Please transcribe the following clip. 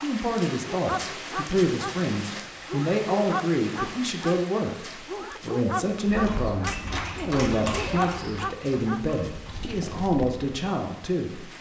He imparted his thoughts to three of his friends, when they all agreed that he should go to work. For in such an enterprise, not only without counselors to aid and abet it, he is almost a child, too.